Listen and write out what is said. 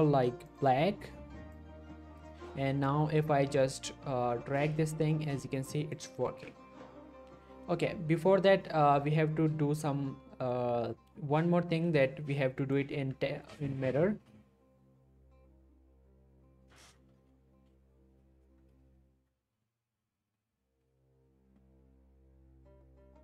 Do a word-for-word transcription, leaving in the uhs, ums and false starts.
like black. And now if I just uh, drag this thing, as you can see, it's working. Okay, before that uh, we have to do some uh, one more thing, that we have to do it in in mirror.